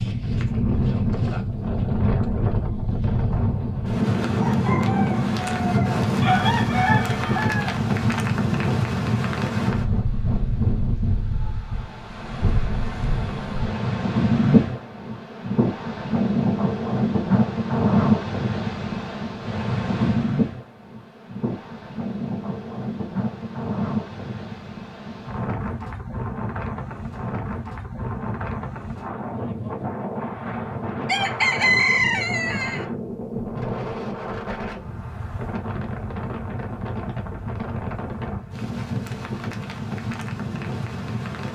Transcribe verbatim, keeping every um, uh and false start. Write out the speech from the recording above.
(no speech)